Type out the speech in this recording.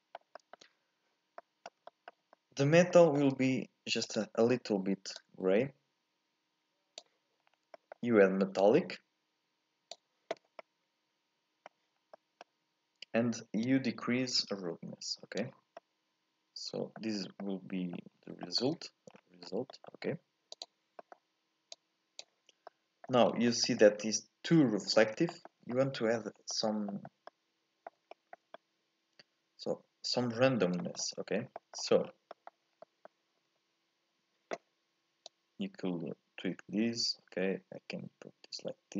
The metal will be just a little bit gray. You add metallic, and you decrease a roughness. Okay, so this will be the result. Okay. Now you see that is too reflective. You want to add some randomness. Okay, so you could tweak this. Okay, I can put this like